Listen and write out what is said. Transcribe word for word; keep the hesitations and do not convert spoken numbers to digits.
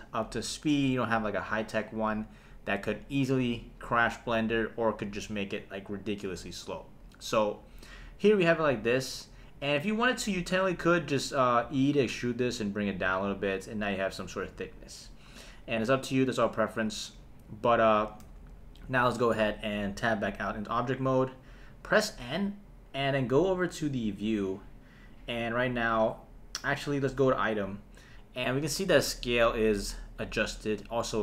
up to speed. You don't have like a high-tech one that could easily crash Blender or could just make it like ridiculously slow. So here we have it like this. And if you wanted to, you technically could just uh, E to extrude this and bring it down a little bit, and now you have some sort of thickness. And it's up to you, that's all preference. But uh, now let's go ahead and tab back out into object mode, press N, and then go over to the view. And right now, actually let's go to item, and we can see that scale is adjusted, also